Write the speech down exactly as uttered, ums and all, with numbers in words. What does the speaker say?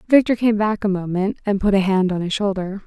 Victor came back a moment and put a hand on his shoulder.